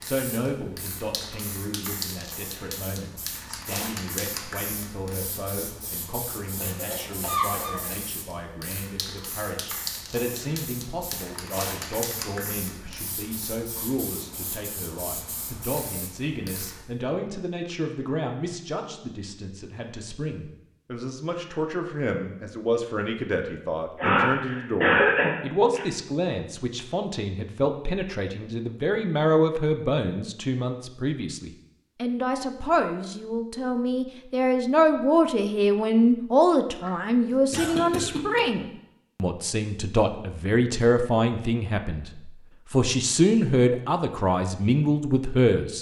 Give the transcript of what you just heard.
So noble to dot kangaroo looked in that desperate moment, standing erect, waiting for her foe, and conquering the natural fright of nature by a grand effort of courage, that it seemed impossible that either dogs or men should be so cruel as to take her life. The dog, in its eagerness, and owing to the nature of the ground, misjudged the distance it had to spring. It was as much torture for him as it was for any cadet, he thought, and turned to the door. It was this glance which Fantine had felt penetrating to the very marrow of her bones 2 months previously. And I suppose you will tell me there is no water here when all the time you are sitting on a spring. What seemed to Dot a very terrifying thing happened, for she soon heard other cries mingled with hers.